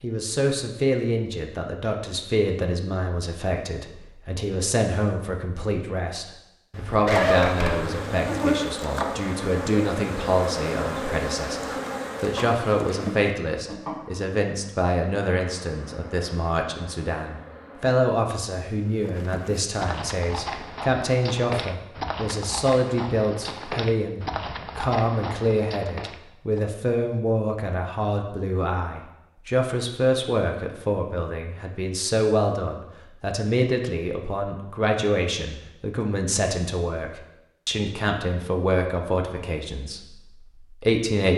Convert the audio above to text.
He was so severely injured that the doctors feared that his mind was affected, and he was sent home for a complete rest. The problem down there was a vexatious one, due to a do-nothing policy of his predecessor. That Joffre was a fatalist is evinced by another instance of this march in Sudan. A fellow officer who knew him at this time says, Captain Joffre was a solidly built Korean, calm and clear-headed, with a firm walk and a hard blue eye. Joffre's first work at fort building had been so well done that immediately upon graduation the government set him to work, captain for work on fortifications. 1880